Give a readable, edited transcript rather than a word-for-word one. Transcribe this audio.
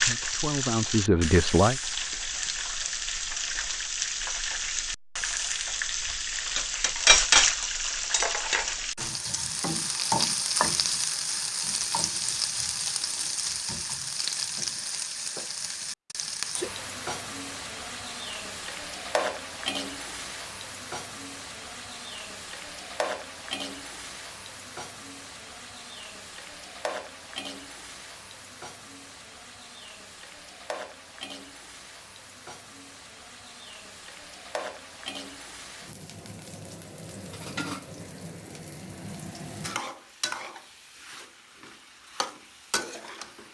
Take 12 ounces of dislike.